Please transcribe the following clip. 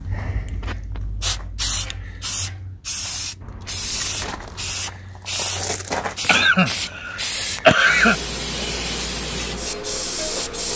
(no speech)